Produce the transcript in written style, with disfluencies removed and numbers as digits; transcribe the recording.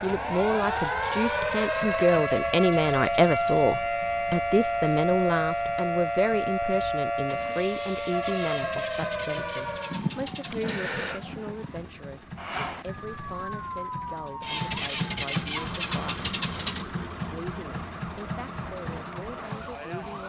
You look more like a juiced, handsome girl than any man I ever saw." At this the men all laughed and were very impertinent in the free and easy manner of such gentlemen, most of whom were professional adventurers, with every finer sense dulled and replaced by years of life. Losing it. In fact, there was more danger of losing